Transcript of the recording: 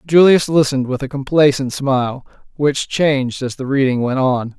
Julius listened with a complacent smile, which changed as the reading went on.